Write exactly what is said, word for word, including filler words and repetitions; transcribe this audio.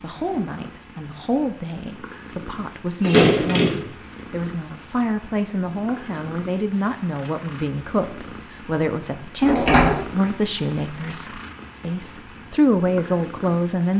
The whole night and the whole day the pot was made of flame. There was not a fireplace in the whole town where they did not know what was being cooked, whether it was at the chancellor's or at the shoemaker's. Ace threw away his old clothes and then